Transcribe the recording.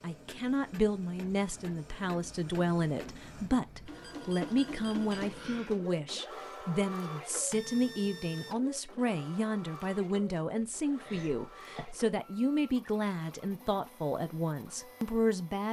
I cannot build my nest in the palace to dwell in it, but let me come when I feel the wish. Then I will sit in the evening on the spray yonder by the window and sing for you, so that you may be glad and thoughtful at once. Emperor's bad